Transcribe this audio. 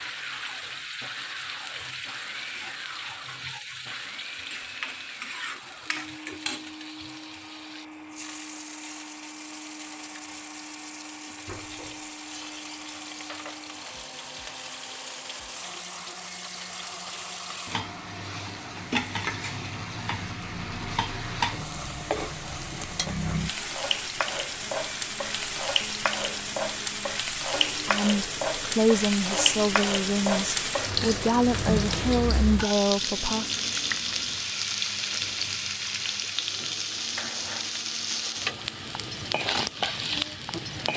And, closing his silvery wings, would gallop over hill and dale for pastures.